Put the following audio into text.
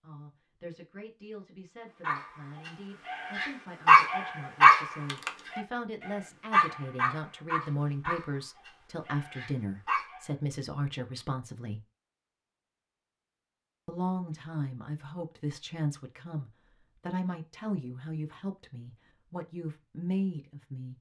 There's a great deal to be said for that plan. Indeed, I think my Uncle Edgemont used to say he found it less agitating not to read the morning papers till after dinner, said Mrs. Archer responsively. A long time I've hoped this chance would come, that I might tell you how you've helped me, what you've made of me,